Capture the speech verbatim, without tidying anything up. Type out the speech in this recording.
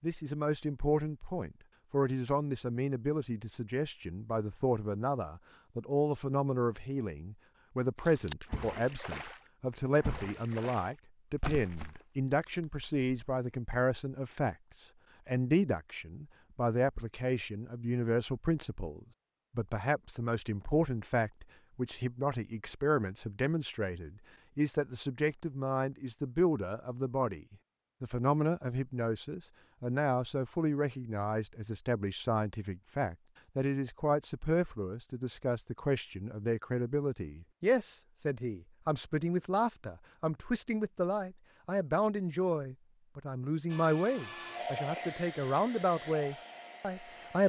This is a most important point, for it is on this amenability to suggestion by the thought of another that all the phenomena of healing, whether present or absent, of telepathy and the like, depend. Induction proceeds by the comparison of facts, and deduction by the application of universal principles. But perhaps the most important fact which hypnotic experiments have demonstrated is that the subjective mind is the builder of the body. The phenomena of hypnosis are now so fully recognized as established scientific fact that it is quite superfluous to discuss the question of their credibility. "Yes," said he, "I'm splitting with laughter, I'm twisting with delight, I abound in joy, but I'm losing my way. I shall have to take a roundabout way. I, I